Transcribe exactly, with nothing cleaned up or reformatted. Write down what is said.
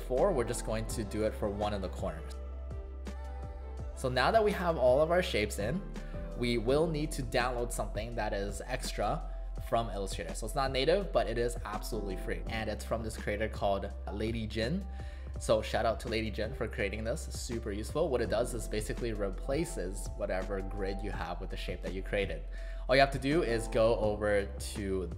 four, we're just going to do it for one of the corners. So now that we have all of our shapes in, we will need to download something that is extra from Illustrator. So it's not native, but it is absolutely free. And it's from this creator called Lady Jin. So shout out to Lady Jin for creating this. It's super useful. What it does is basically replaces whatever grid you have with the shape that you created. All you have to do is go over to